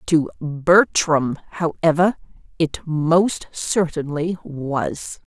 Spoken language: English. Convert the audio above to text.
To Bertram, however, it most certainly was.